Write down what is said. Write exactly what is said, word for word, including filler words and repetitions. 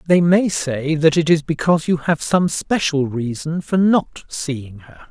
They may say that it is because you have some special reason for not seeing her.